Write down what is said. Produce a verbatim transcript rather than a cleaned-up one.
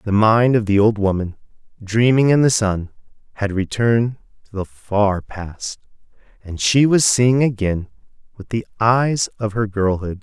The mind of the old woman, dreaming in the sun, had returned to the far past, and she was seeing again with the eyes of her girlhood